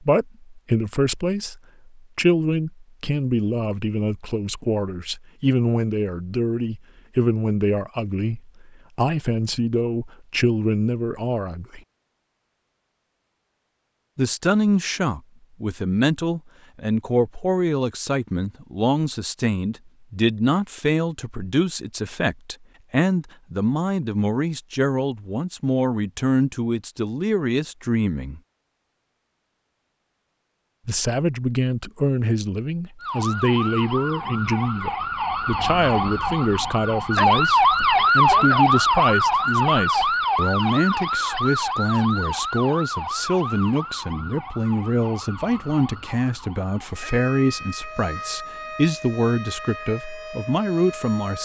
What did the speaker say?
But, in the first place, children can be loved even at close quarters, even when they are dirty, even when they are ugly. I fancy, though, children never are ugly. The stunning shock, with the mental and corporeal excitement long sustained, did not fail to produce its effect, and the mind of Maurice Gerald once more returned to its delirious dreaming. The savage began to earn his living as a day laborer in Geneva. The child with fingers cut off is nice, and to be despised is nice. Romantic Swiss glen where scores of sylvan nooks and rippling rills invite one to cast about for fairies and sprites is the word descriptive of my route from Marseille